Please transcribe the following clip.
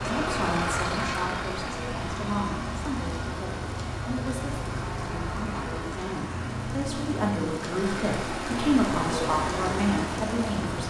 Placed with the underwood through the pit, he came upon a spot where a man had been hanged for